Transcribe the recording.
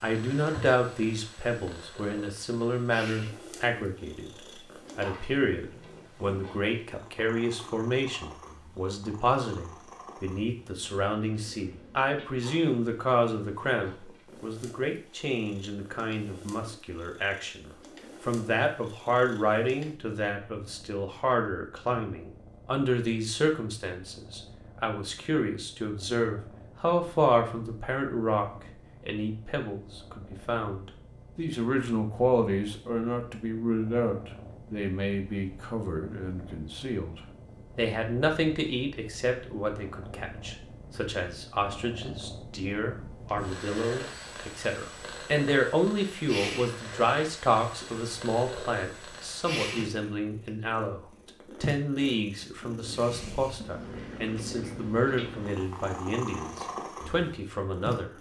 I do not doubt these pebbles were in a similar manner aggregated at a period when the great calcareous formation was depositing beneath the surrounding sea. I presume the cause of the cramp was the great change in the kind of muscular action, from that of hard riding to that of still harder climbing. Under these circumstances, I was curious to observe how far from the parent rock any pebbles could be found. These original qualities are not to be rooted out. They may be covered and concealed. They had nothing to eat except what they could catch, such as ostriches, deer, armadillos, etc. And their only fuel was the dry stalks of a small plant somewhat resembling an aloe, 10 leagues from the Sos Posta, and since the murder committed by the Indians, 20 from another.